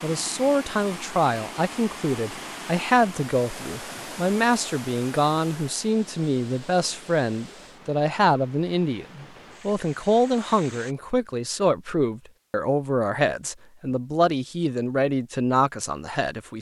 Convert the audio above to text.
What a sore time of trial, I concluded, I had to go through, my master being gone, who seemed to me the best friend that I had of an Indian, both in cold and hunger, and quickly so it proved, over our heads, and the bloody heathen ready to knock us on the head, if we